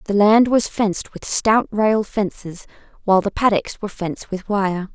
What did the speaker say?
The land was fenced with stout rail fences, while the paddocks were fenced with wire.